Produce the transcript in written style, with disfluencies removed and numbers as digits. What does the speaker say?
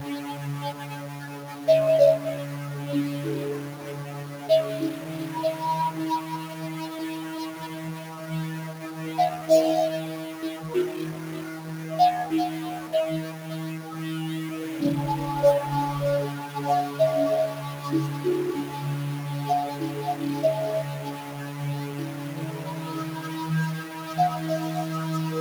(no speech)